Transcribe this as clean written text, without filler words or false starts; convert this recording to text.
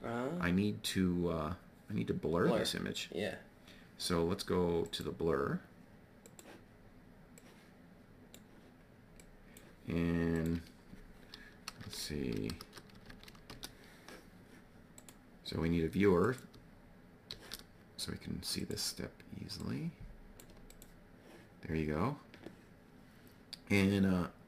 I need to blur this image. Yeah. So let's go to the blur. And let's see. So we need a viewer so we can see this step easily. There you go. And